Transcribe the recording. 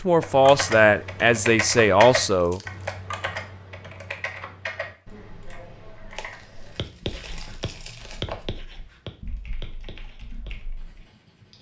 or false that, as they say also,